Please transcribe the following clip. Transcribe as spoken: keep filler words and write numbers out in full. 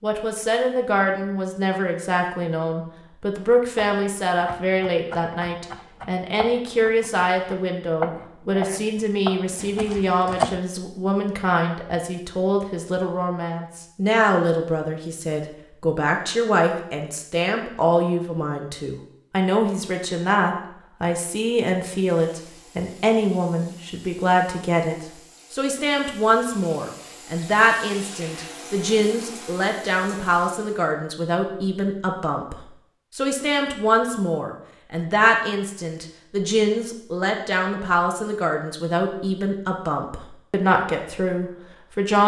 What was said in the garden was never exactly known, but the Brooke family sat up very late that night, and any curious eye at the window would have seen Demi receiving the homage of his womankind as he told his little romance. "Now, little brother," he said, "go back to your wife and stamp all you've a mind to. I know he's rich in that. I see and feel it, and any woman should be glad to get it." So he stamped once more, and that instant the Djinns let down the palace and the gardens without even a bump. So he stamped once more, and that instant the Djinns let down the palace and the gardens without even a bump. Could not get through, for John